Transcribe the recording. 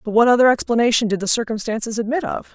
But what other explanation did the circumstances admit of?